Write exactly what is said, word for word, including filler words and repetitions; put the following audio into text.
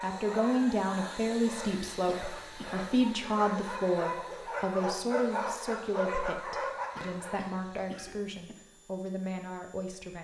After going down a fairly steep slope, our feet trod the floor of a sort of circular pit that marked our excursion over the Mannar oyster bank.